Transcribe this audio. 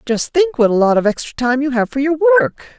Just think what a lot of extra time you have for your work.